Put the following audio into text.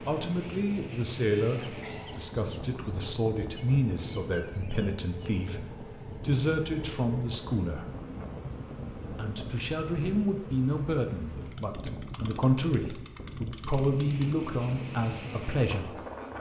Ultimately, the sailor, disgusted with the sordid meanness of the impenitent thief, deserted from the schooner, and to shelter him would be no burden, but, on the contrary, would probably be looked on as a pleasure.